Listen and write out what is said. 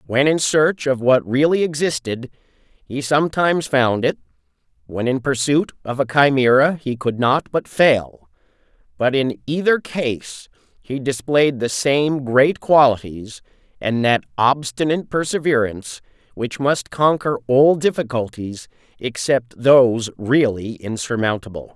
When in search of what really existed, he sometimes found it. When in pursuit of a chimera, he could not but fail. But in either case, he displayed the same great qualities and that obstinate perseverance which must conquer all difficulties except those really insurmountable.